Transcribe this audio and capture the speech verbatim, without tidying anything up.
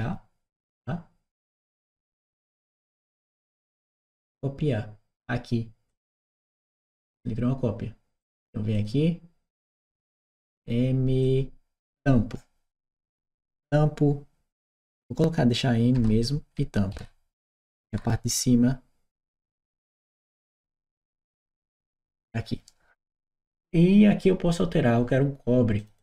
Ja? Tá? Copiar aqui. Ele virou uma cópia. Eu venho aqui. M tampo. Tampo. Vou colocar, deixar M mesmo e tampo. E a parte de cima. Aqui. E aqui eu posso alterar. Eu quero um cobre.